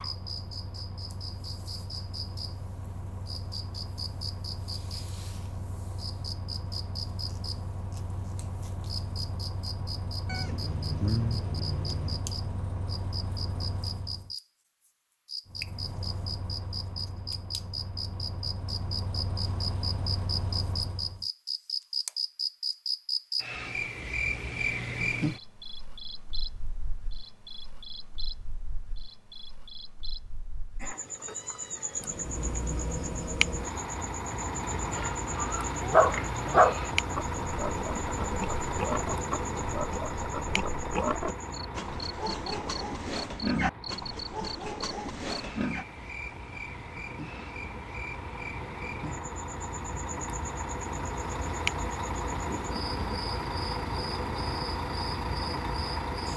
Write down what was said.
(no speech)